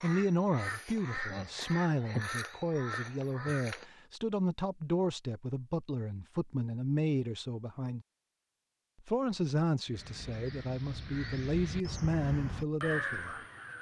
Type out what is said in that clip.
And Leonora, beautiful, smiling with her coils of yellow hair, stood on the top doorstep with a butler and footman and a maid or so behind. Florence's aunts used to say that I must be the laziest man in Philadelphia.